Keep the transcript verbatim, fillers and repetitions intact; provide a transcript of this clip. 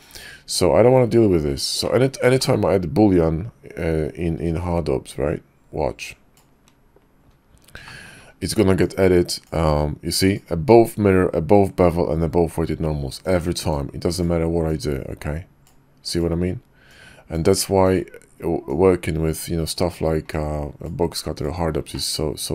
So I don't want to deal with this. So any anytime I add boolean uh, in in hardobs, right? Watch. It's gonna get added. Um, you see, above mirror, above bevel, and above weighted normals every time. It doesn't matter what I do. Okay, see what I mean? And that's why working with you know stuff like uh, box cutter or hardobs is so so.